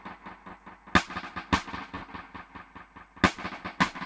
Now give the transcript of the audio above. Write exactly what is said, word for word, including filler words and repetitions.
(no speech)